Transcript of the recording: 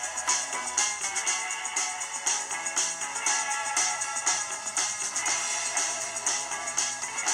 (no speech)